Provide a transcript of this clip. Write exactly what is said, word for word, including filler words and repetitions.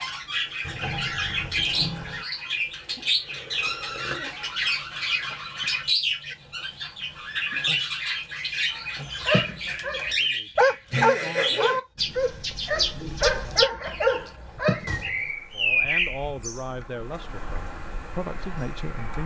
Derive their luster from products of nature and